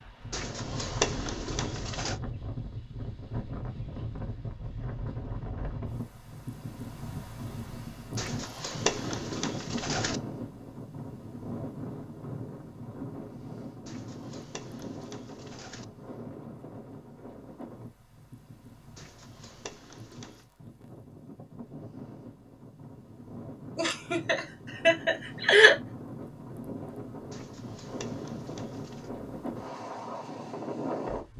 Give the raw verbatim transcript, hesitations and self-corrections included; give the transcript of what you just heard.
(no speech)